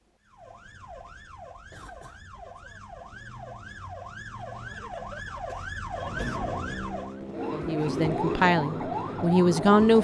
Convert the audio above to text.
He was then compiling. When he was gone no